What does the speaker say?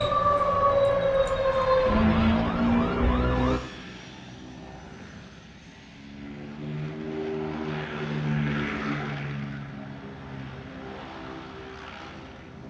(no speech)